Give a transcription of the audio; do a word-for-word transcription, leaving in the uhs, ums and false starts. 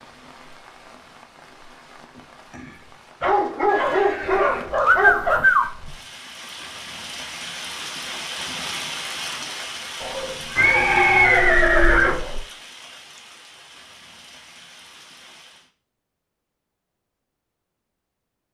(no speech)